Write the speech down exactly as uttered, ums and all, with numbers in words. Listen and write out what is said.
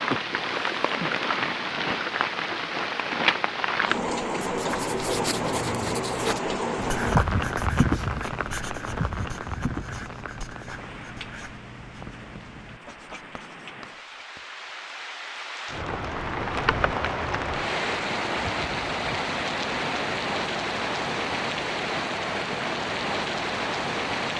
(no speech)